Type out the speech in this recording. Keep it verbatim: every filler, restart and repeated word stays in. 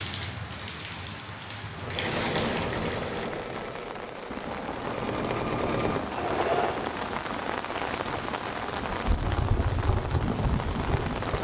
(no speech)